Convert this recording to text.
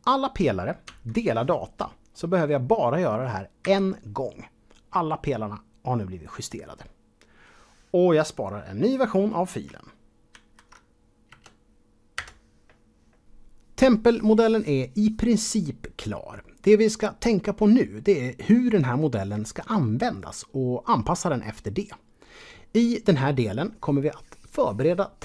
Alla pelare delar data, så behöver jag bara göra det här en gång. Alla pelarna har nu blivit justerade. Och jag sparar en ny version av filen. Tempelmodellen är i princip klar. Det vi ska tänka på nu, det är hur den här modellen ska användas och anpassa den efter det. I den här delen kommer vi att förbereda